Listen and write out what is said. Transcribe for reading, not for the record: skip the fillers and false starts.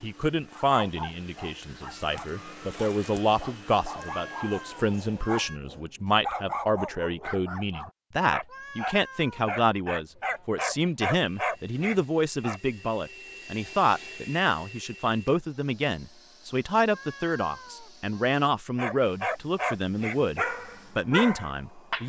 He couldn't find any indications of cipher, but there was a lot of gossip about Keyluk's friends and parishioners which might have arbitrary code meaning. That, you can't think how glad he was, for it seemed to him that he knew the voice of his big bullock, and he thought that now he should find both of them again. So he tied up the third ox, and ran off from the road to look for them in the wood. But meantime, the